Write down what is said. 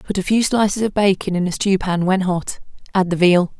Put a few slices of bacon in a stew pan when hot, add the veal,